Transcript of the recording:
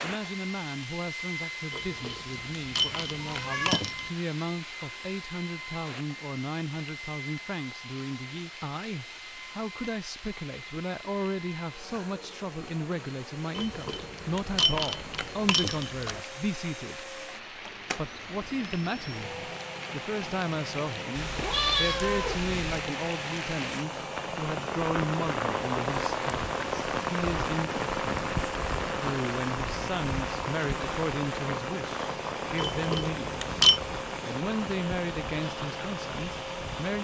Imagine a man who has transacted business with me for I don't know how long, to the amount of 800,000 or 900,000 francs during the year. How could I speculate when I already have so much trouble in regulating my income? Not at all. On the contrary, be seated. But what is the matter with him? The first time I saw him, he appeared to me like an old lieutenant who had grown muggy under his studies. He is in Italy, who, when his sons married according to his wish, gave them millions, and when they married against his consent, married